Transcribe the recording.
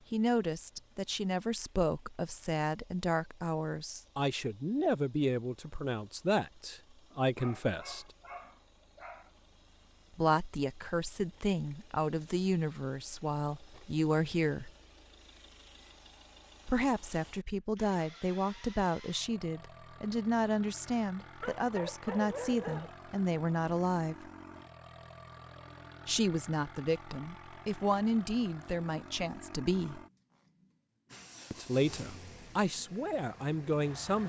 He noticed that she never spoke of sad and dark hours. "I should never be able to pronounce that," I confessed. "Blot the accursed thing out of the universe while you are here." Perhaps after people died they walked about as she did, and did not understand that others could not see them and they were not alive. She was not the victim, if one indeed there might chance to be. Later, I swear I'm going somehow